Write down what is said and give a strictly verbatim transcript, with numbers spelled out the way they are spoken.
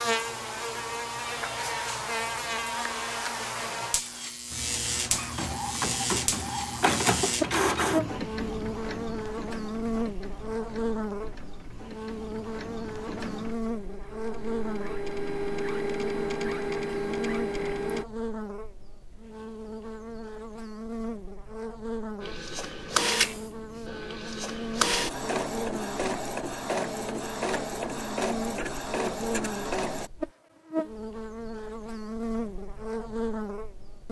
(no speech)